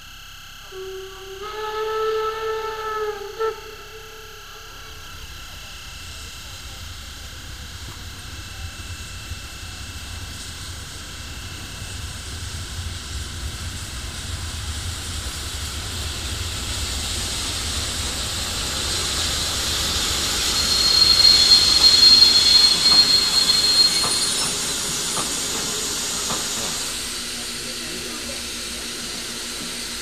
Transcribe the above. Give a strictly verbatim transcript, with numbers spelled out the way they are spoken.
(no speech)